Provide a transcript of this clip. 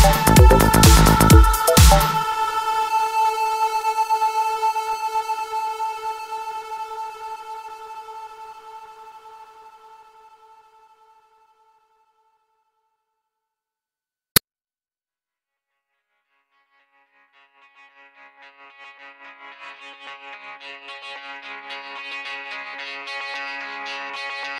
(no speech)